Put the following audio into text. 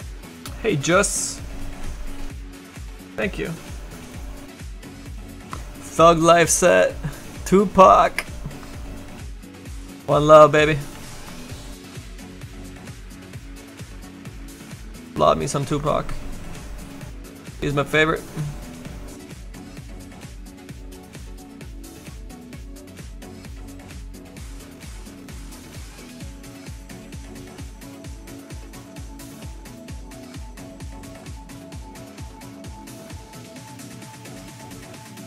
Hey, Juss. Thank you. Thug Life set. Tupac. One love, baby. Love me some Tupac. He's my favorite.